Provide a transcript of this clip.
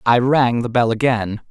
I rang the bell again.